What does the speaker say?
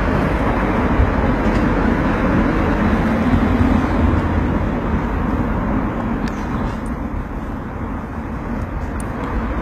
(no speech)